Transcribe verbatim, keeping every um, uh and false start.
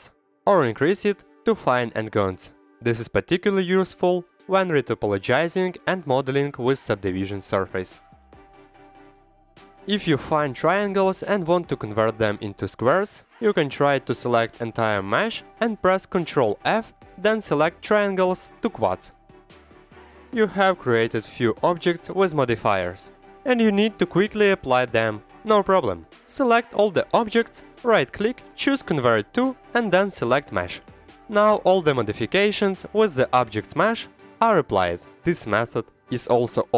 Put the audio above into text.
or increase it to fine and gaunt. This is particularly useful when retopologizing and modeling with subdivision surface. If you find triangles and want to convert them into squares, you can try to select entire mesh and press control F, then select triangles to quads. You have created few objects with modifiers, and you need to quickly apply them, no problem. Select all the objects, right-click, choose Convert to, and then select Mesh. Now all the modifications with the object's mesh are applied. This method is also